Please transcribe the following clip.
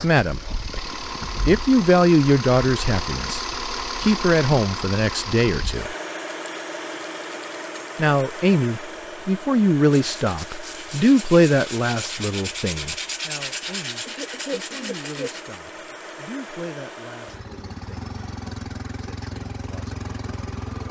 Madam, if you value your daughter's happiness, keep her at home for the next day or two. Now, Amy, before you really stop, do play that last little thing. Now, Amy, before you really stop, do play that last little thing, said Trini plausibly.